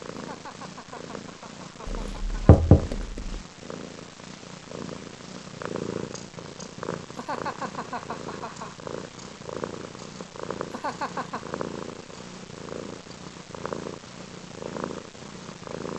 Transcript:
(no speech)